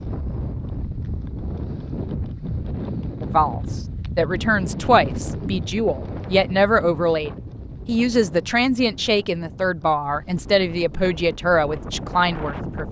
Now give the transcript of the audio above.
Valse that returns twice, bejeweled, yet never overlaid. He uses the transient shake in the third bar instead of the appoggiatura which Klindworth prefers.